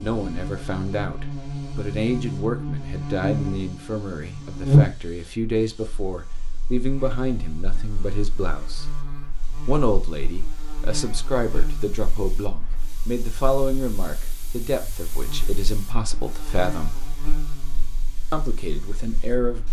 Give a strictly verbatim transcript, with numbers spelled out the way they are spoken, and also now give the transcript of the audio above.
No one ever found out, but an aged workman had died in the infirmary of the factory a few days before, leaving behind him nothing but his blouse. One old lady, a subscriber to the Drapeau Blanc, made the following remark, the depth of which it is impossible to fathom. Complicated with an air of